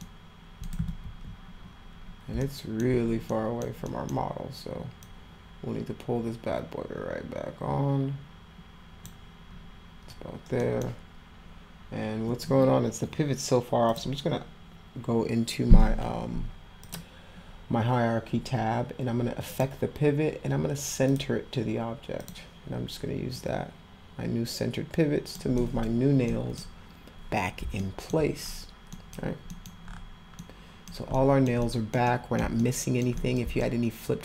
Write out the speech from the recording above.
And it's really far away from our model, so we'll need to pull this bad boy right back on. It's about there. And what's going on is the pivot's so far off, so I'm just gonna go into my my hierarchy tab, and I'm gonna affect the pivot, and I'm gonna center it to the object. And I'm just gonna use that, my new centered pivots, to move my new nails back in place. All right. So all our nails are back. We're not missing anything. If you had any flipped